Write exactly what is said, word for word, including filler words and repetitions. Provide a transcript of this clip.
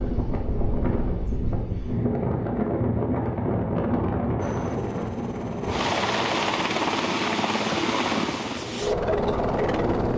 (no speech)